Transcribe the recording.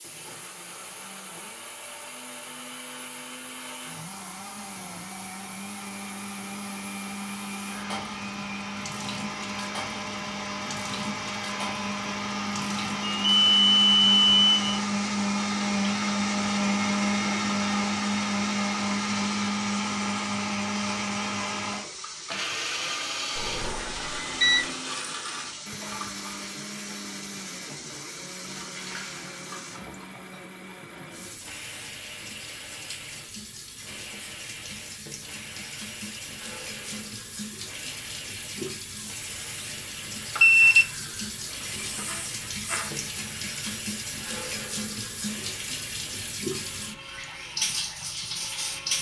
(no speech)